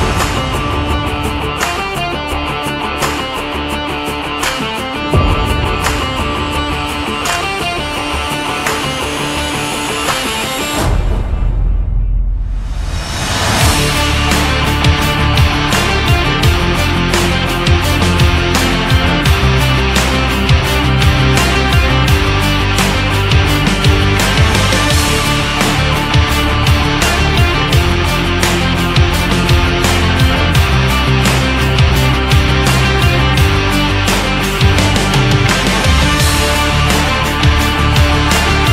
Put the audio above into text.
(no speech)